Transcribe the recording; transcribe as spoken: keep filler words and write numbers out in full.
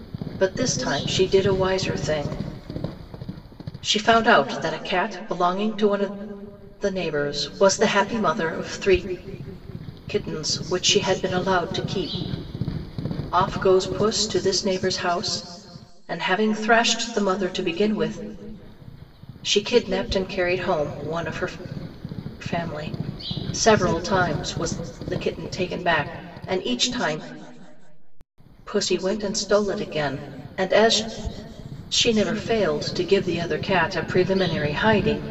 But this time she did a wiser thing. She found out that a cat belonging to one of the neighbours was the happy mother of three kittens which she had been allowed to keep. Off goes Puss to this neighbour's house, and having thrashed the mother to begin with, she kidnapped and carried home one of her family. Several times was the kitten taken back, and each time Pussy went and stole it again, and as she never failed to give the other cat a preliminary hiding,